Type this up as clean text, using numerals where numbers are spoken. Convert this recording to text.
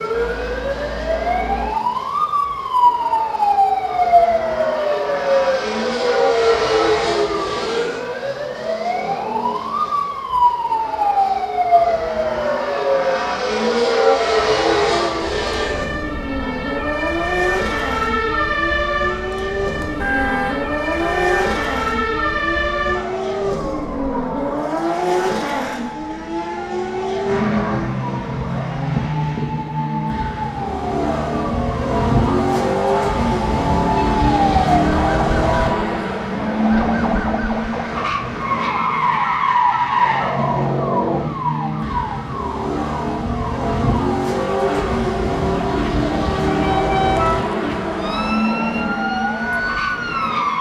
(no speech)